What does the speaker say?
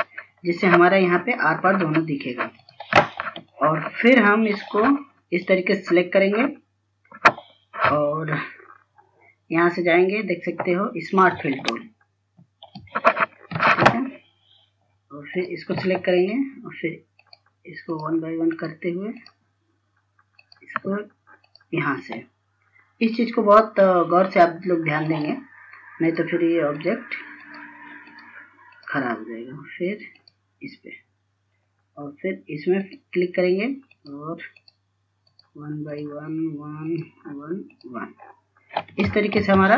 जिससे हमारा यहाँ पे आर पार दोनों दिखेगा। और फिर हम इसको इस तरीके से सिलेक्ट करेंगे और यहाँ से जाएंगे, देख सकते हो स्मार्ट फिल टूल, ठीक है। और फिर इसको सिलेक्ट करेंगे और फिर इसको 1 बाय 1 करते हुए इसको यहाँ से, इस चीज़ को बहुत गौर से आप लोग ध्यान देंगे, नहीं तो फिर ये ऑब्जेक्ट खराब हो जाएगा। फिर इस पे और फिर इसमें क्लिक करेंगे और 1 बाय 1 1 1 1 इस तरीके से हमारा